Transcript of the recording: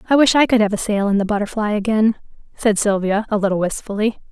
"I wish I could have a sail in the Butterfly again," said Sylvia, a little wistfully.